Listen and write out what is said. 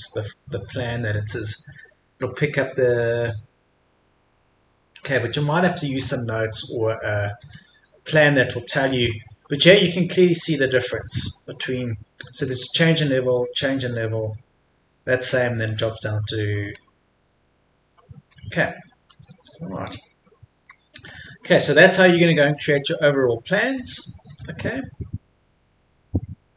the plan that it is. It'll pick up the... Okay, but you might have to use some notes or a plan that will tell you. But here you can clearly see the difference between... So there's change in level, that same, then drops down to... Okay, alright. Okay, so that's how you're going to go and create your overall plans. Okay.